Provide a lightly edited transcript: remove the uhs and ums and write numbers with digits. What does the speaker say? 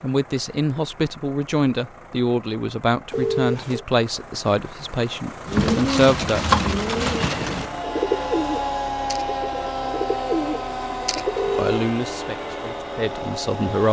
and with this inhospitable rejoinder, the orderly was about to return to his place at the side of his patient, and served her. By a luminous spectral head on the southern horizon.